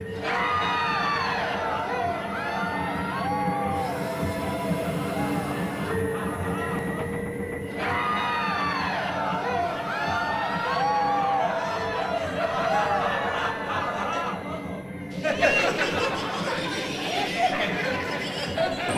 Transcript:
(no speech)